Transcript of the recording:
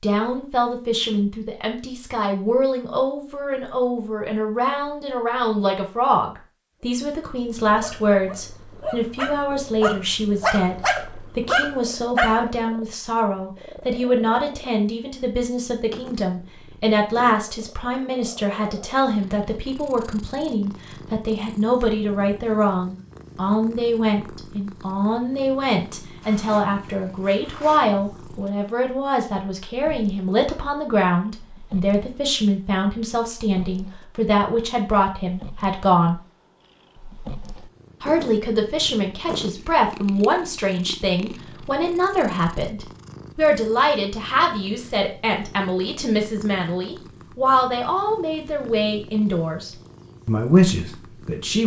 Down fell the fisherman through the empty sky, whirling over and over and around like a frog. These were the queen's last words, and a few hours later she was dead. The king was so bowed down with sorrow that he would not attend even to the business of the kingdom, and at last his prime minister had to tell him that the people were complaining that they had nobody to right their wrong. On they went, and on they went, until after a great while whatever it was that was carrying him lit upon the ground, and there the fisherman found himself standing, for that which had brought him had gone. Hardly could the fisherman catch his breath from one strange thing when another happened. "We are delighted to have you," said Aunt Emily to Mrs. Manily, while they all made their way indoors. "My wishes that she